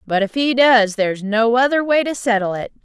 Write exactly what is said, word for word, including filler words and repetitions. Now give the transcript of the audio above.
But if he does, there's no other way to settle it.